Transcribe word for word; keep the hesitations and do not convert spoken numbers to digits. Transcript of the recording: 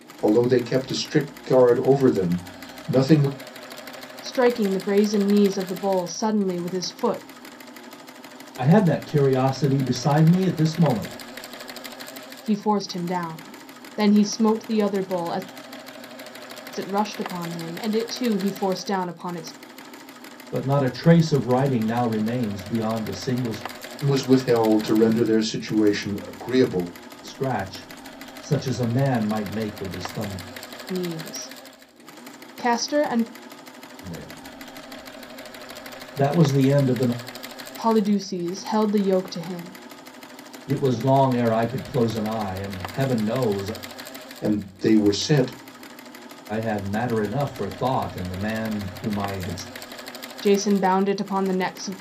although they kept a strict guard over them. Nothing... Striking the brazen knees of the bull suddenly with his foot. I had that curiosity beside me at this moment. He forced him down. Then he smote the other bull as it rushed upon him, and it too he forced down upon its... But not a trace of riding now remains beyond a single... was withheld to render their situation agreeable. Scratch, such as a man might make with his thumb. Knees. Castor and... That was the end of the... Polydeuces held the yoke to him. It was long ere I could close an eye, and heaven knows... And they were sent. I had matter enough for thought in the man whom I had... Jason bound it upon the necks of...